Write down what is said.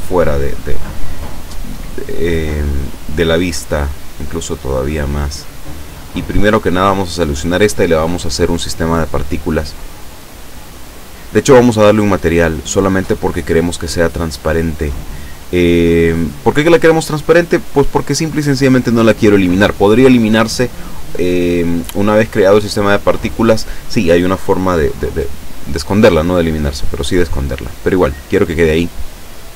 fuera de la vista, incluso todavía más. Y primero que nada vamos a solucionar esta y le vamos a hacer un sistema de partículas. De hecho vamos a darle un material solamente porque queremos que sea transparente. ¿Por qué la queremos transparente? Pues porque simple y sencillamente no la quiero eliminar. Podría eliminarse una vez creado el sistema de partículas. Sí, hay una forma de esconderla, no de eliminarse, pero sí de esconderla. Pero igual, quiero que quede ahí.